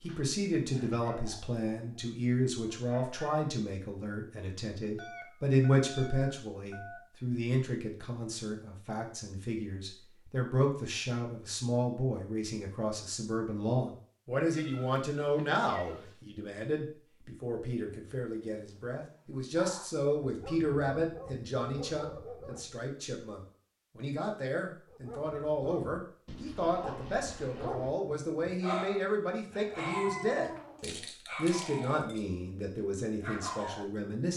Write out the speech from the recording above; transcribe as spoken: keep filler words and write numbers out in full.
He proceeded to develop his plan to ears which Ralph tried to make alert and attentive, but in which perpetually, through the intricate concert of facts and figures, there broke the shout of a small boy racing across a suburban lawn. "What is it you want to know now?" he demanded, before Peter could fairly get his breath. It was just so with Peter Rabbit and Johnny Chuck and Striped Chipmunk. When he got there and thought it all over, he thought that the best joke of all was the way he had made everybody think that he was dead. This did not mean that there was anything specially reminiscent